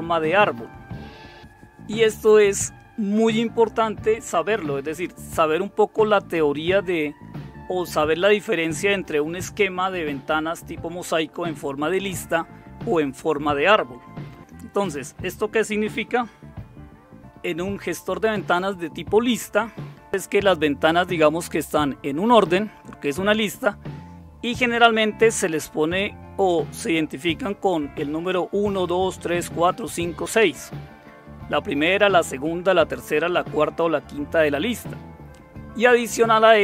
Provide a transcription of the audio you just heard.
forma de árbol. Y esto es muy importante saberlo, es decir, saber un poco la teoría o saber la diferencia entre un esquema de ventanas tipo mosaico en forma de lista o en forma de árbol. Entonces, ¿esto qué significa? En un gestor de ventanas de tipo lista, es que las ventanas, digamos que están en un orden, porque es una lista, y generalmente se les pone o se identifican con el número 1, 2, 3, 4, 5, 6. La primera, la segunda, la tercera, la cuarta o la quinta de la lista. Y adicional a